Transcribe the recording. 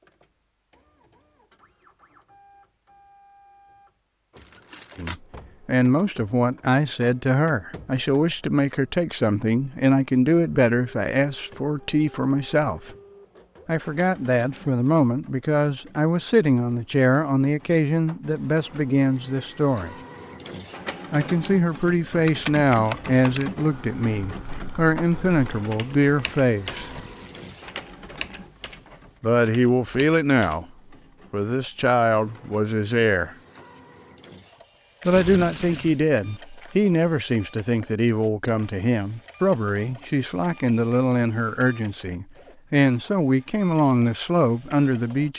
And most of what I said to her. I shall wish to make her take something, and I can do it better if I ask for tea for myself. I forgot that for the moment because I was sitting on the chair on the occasion that best begins this story. I can see her pretty face now as it looked at me, her impenetrable dear face. But he will feel it now, for this child was his heir. But I do not think he did. He never seems to think that evil will come to him. Rubbery, she slackened a little in her urgency, and so we came along the slope under the beech